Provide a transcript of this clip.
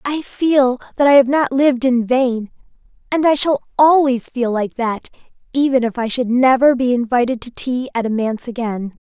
I feel that I have not lived in vain, and I shall always feel like that, even if I should never be invited to tea at a manse again.